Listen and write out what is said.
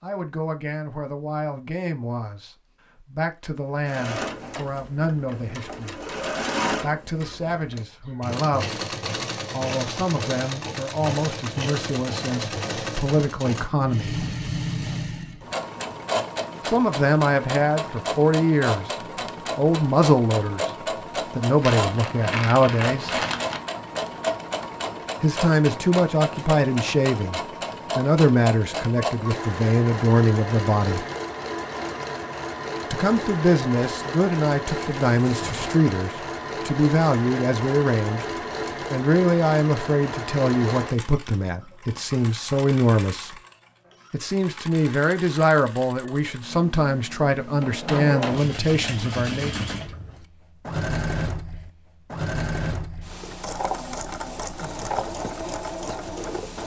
I would go again where the wild game was, back to the land whereof none know the history, back to the savages whom I loved, although some of them were almost as merciless as political economy. Some of them I have had for 40 years, old muzzle loaders that nobody would look at nowadays. His time is too much occupied in shaving and other matters connected with the vain adorning of the body. To come through business, Good and I took the diamonds to Streeter's to be valued as we arranged, and really I am afraid to tell you what they put them at, it seems so enormous. It seems to me very desirable that we should sometimes try to understand the limitations of our nature.